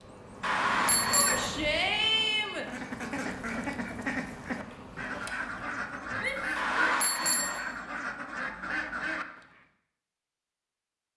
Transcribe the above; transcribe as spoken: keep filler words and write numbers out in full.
For shame!